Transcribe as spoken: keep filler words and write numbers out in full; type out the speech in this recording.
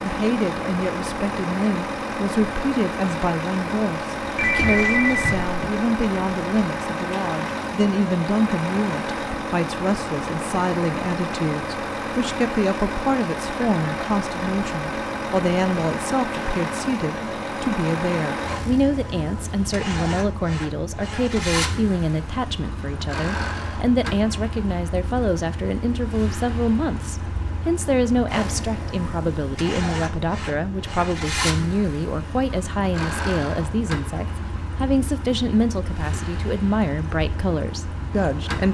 hated and yet respected name was repeated as by one voice, carrying the sound even beyond the limits of the lodge. Then even Duncan knew it, by its restless and sidling attitudes, which kept the upper part of its form in constant motion, while the animal itself appeared seated to be a bear. We know that ants and certain lamellicorn beetles are capable of feeling an attachment for each other, and that ants recognize their fellows after an interval of several months. Hence there is no abstract improbability in the Lepidoptera, which probably stand nearly or quite as high in the scale as these insects, having sufficient mental capacity to admire bright colors. Judged and